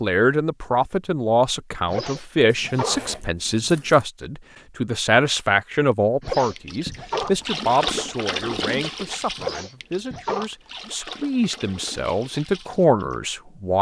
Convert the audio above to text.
declared in the profit and loss account of fish and sixpences adjusted to the satisfaction of all parties, Mr. Bob Sawyer rang for supper, and the visitors squeezed themselves into corners,